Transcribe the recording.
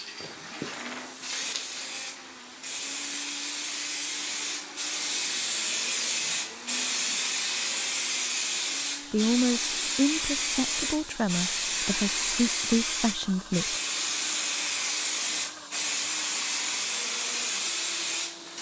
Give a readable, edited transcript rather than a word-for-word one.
The almost imperceptible tremor of her sweetly fashioned lips.